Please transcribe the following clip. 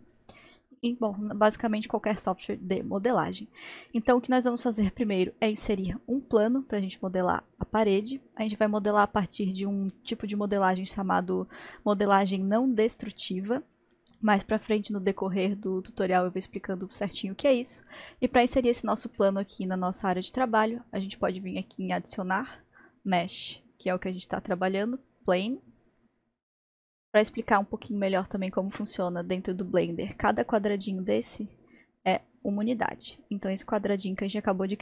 E, bom, basicamente qualquer software de modelagem. Então, o que nós vamos fazer primeiro é inserir um plano para a gente modelar a parede. A gente vai modelar a partir de um tipo de modelagem chamado modelagem não destrutiva. Mais para frente, no decorrer do tutorial, eu vou explicando certinho o que é isso. E para inserir esse nosso plano aqui na nossa área de trabalho, a gente pode vir aqui em adicionar mesh, que é o que a gente está trabalhando, plane. Para explicar um pouquinho melhor também como funciona dentro do Blender, cada quadradinho desse é uma unidade. Então esse quadradinho que a gente acabou de